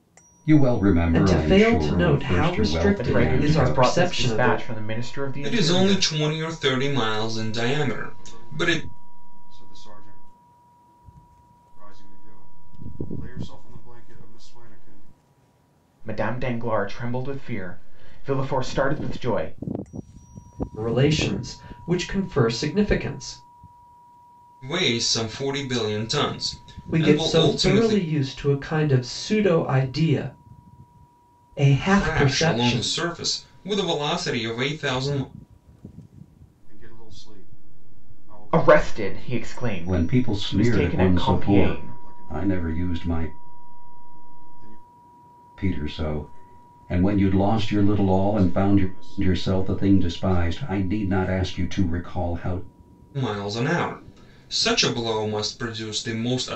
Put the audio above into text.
You well remember, and to fail to note how restricted is our perception of it. From the Minister of the Interior. It is only 20 or 30 miles in diameter, but it... said the sergeant, rising to go. Lay yourself on the blanket of Miss Flanagan. Madame Danglars trembled with fear. Villefort started with joy. Relations, which confer significance. Weighs some 40 billion tons. We get so thoroughly used to a kind of pseudo-idea, a half-perception. Along the surface with a velocity of 8,000 miles. Get a little sleep. Arrested, he exclaimed. When people sneered at one so poor, I never used my Peter so. And when you'd lost your little all and found yourself a thing despised, I need not ask you to recall how miles an hour. Such a blow must produce the most